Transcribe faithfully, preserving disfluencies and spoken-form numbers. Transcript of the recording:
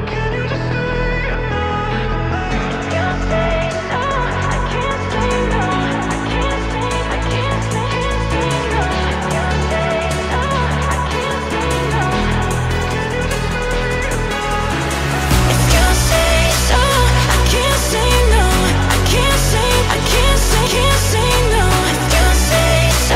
(no speech)